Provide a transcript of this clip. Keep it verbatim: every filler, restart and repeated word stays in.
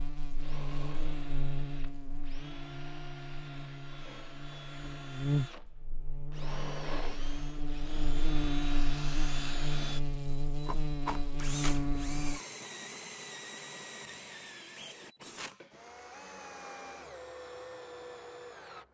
(no speech)